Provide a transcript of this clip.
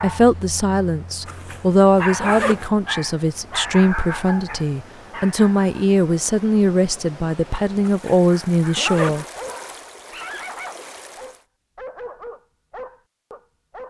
I felt the silence, although I was hardly conscious of its extreme profundity, until my ear was suddenly arrested by the paddling of oars near the shore.